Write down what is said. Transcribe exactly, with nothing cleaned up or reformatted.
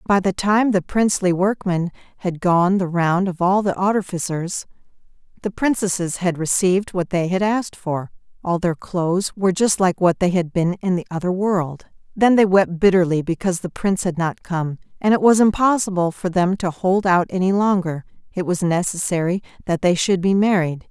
By the time the princely workmen had gone the round of all the artificers, the princesses had received what they had asked for. All their clothes were just like what they had been in the other world. Then they wept bitterly because the prince had not come, and it was impossible for them to hold out any longer. It was necessary that they should be married.